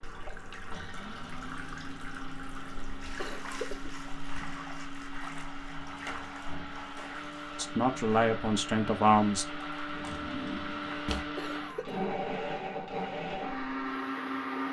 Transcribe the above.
Not rely upon strength of arms.